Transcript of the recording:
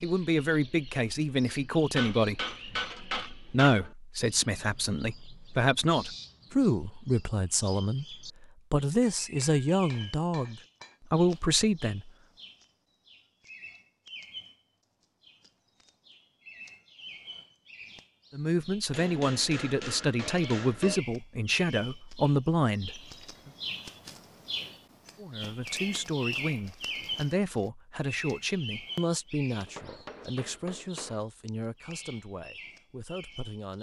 It wouldn't be a very big case even if he caught anybody. No, said Smith absently. Perhaps not. True, replied Solomon. But this is a young dog. I will proceed then. The movements of anyone seated at the study table were visible, in shadow, on the blind. Corner of a 2-storied wing, and therefore had a short chimney. You must be natural, and express yourself in your accustomed way, without putting on